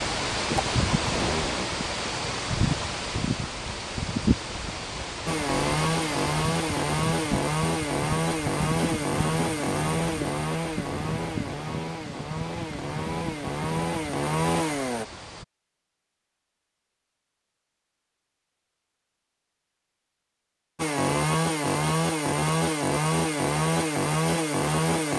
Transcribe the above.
(no speech)